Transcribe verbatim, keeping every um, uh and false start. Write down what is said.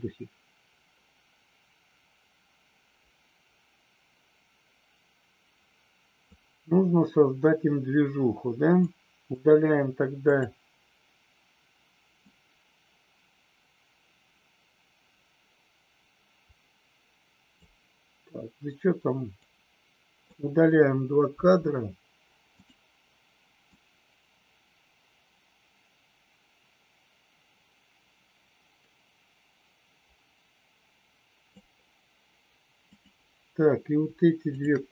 dessus. Нужно создать им движуху, да? Удаляем тогда так, и что там? Удаляем два кадра. Так, и вот эти две